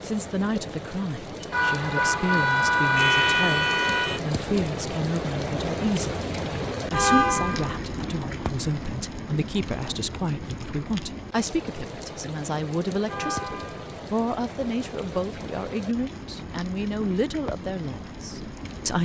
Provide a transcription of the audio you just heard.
Since the night of the crime, she had experienced feelings of terror, and fears came over her that are easy. As soon as I rapped at the door it was opened, and the keeper asked us quietly what we wanted. I speak of hypnotism as I would of electricity, for of the nature of both we are ignorant, and we know little of their laws.